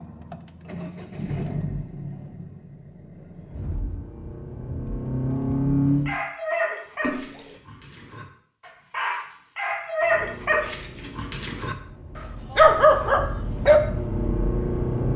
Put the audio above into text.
(no speech)